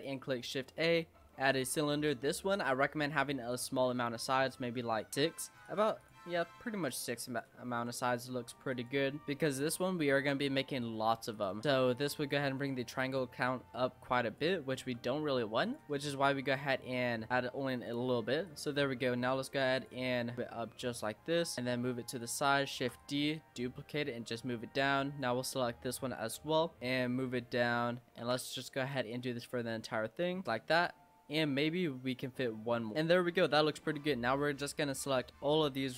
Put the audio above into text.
and click Shift A, add a cylinder. This one I recommend having a small amount of sides, maybe like 6, pretty much 6 amount of sides looks pretty good, because this one we are going to be making lots of them. So this would go ahead and bring the triangle count up quite a bit, which we don't really want, which is why we go ahead and add it only a little bit. So there we go. Now let's go ahead and move it up just like this, and then move it to the side, Shift D, duplicate it, and just move it down. Now we'll select this one as well and move it down, and let's just go ahead and do this for the entire thing like that. And maybe we can fit one more. And there we go. That looks pretty good. Now we're just going to select all of these